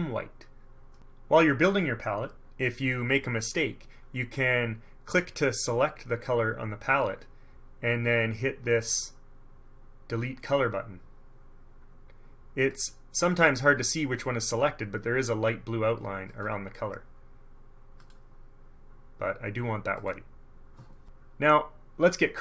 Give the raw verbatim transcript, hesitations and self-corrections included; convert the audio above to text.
white. While you're building your palette, if you make a mistake, you can click to select the color on the palette and then hit this delete color button. It's sometimes hard to see which one is selected, but there is a light blue outline around the color. But I do want that white. Now let's get